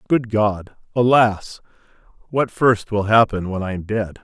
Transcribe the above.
Good God, alas! What first will happen when I am dead?